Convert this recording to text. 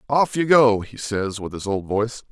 "Off you go," he says with his old voice.